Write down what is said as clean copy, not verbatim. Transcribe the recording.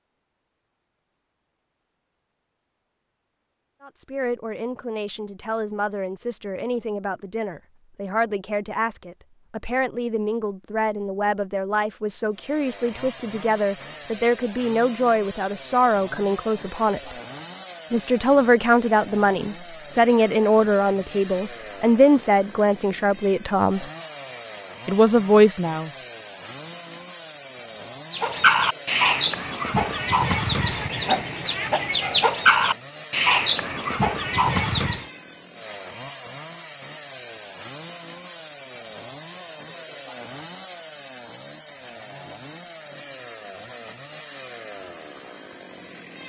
Not spirit or inclination to tell his mother and sister anything about the dinner. They hardly cared to ask it. Apparently the mingled thread in the web of their life was so curiously twisted together that there could be no joy without a sorrow coming close upon it. Mr. Tulliver counted out the money, setting it in order on the table, and then said, glancing sharply at Tom, "It was a voice now."